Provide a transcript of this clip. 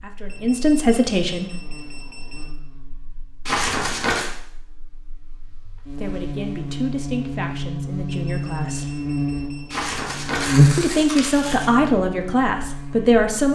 After an instant's hesitation, there would again be two distinct factions in the junior class. You think yourself the idol of your class, but there are so